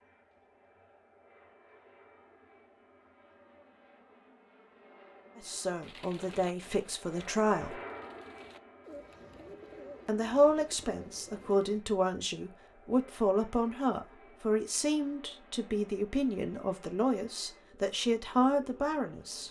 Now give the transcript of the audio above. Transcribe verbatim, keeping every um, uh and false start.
So, on the day fixed for the trial, and the whole expense, according to Anjou, would fall upon her, for it seemed to be the opinion of the lawyers that she had hired the Baroness